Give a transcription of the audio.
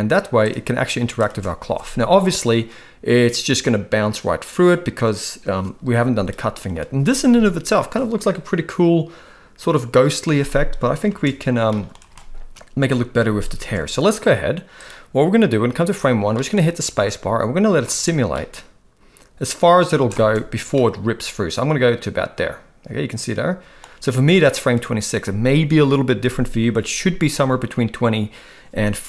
And that way it can actually interact with our cloth. Now, obviously, it's just going to bounce right through it because we haven't done the cut thing yet. And this in and of itself kind of looks like a pretty cool sort of ghostly effect, but I think we can make it look better with the tear. So let's go ahead. What we're going to do, when it comes to frame 1, we're just going to hit the space bar and we're going to let it simulate as far as it'll go before it rips through. So I'm going to go to about there. Okay, you can see there. So for me, that's frame 26. It may be a little bit different for you, but should be somewhere between 20 and